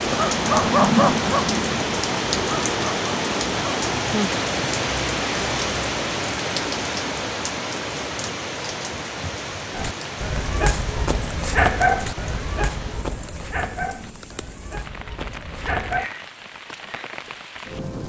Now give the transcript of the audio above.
(no speech)